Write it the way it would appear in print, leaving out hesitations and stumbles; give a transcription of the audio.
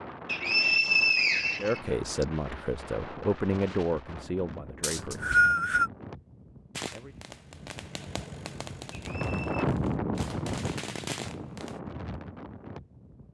Staircase, said Monte Cristo, opening a door concealed by the drapery.